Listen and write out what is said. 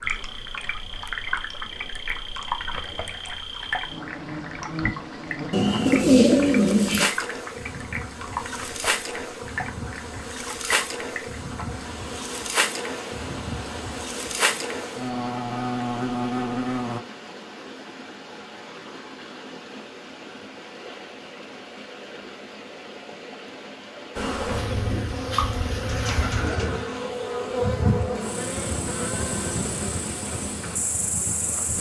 (no speech)